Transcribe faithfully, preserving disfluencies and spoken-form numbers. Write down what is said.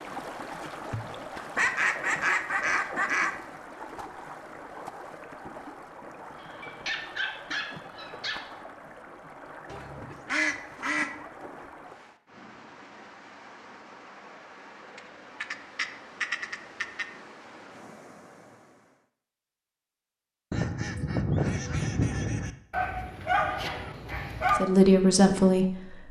said Lydia resentfully.